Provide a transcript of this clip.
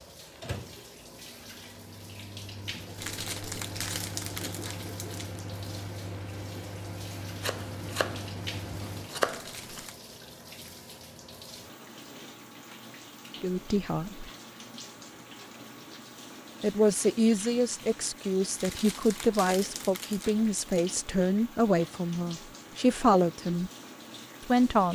Beauty. It was the easiest excuse that he could devise for keeping his face turned away from her. She followed him. Went on.